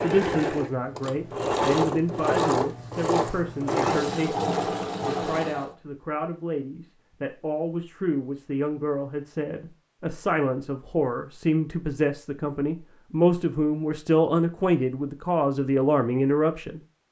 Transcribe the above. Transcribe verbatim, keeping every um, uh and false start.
The distance was not great, and within five minutes several persons returned hastily, and cried out to the crowd of ladies that all was true which the young girl had said. A silence of horror seemed to possess the company, most of whom were still unacquainted with the cause of the alarming interruption.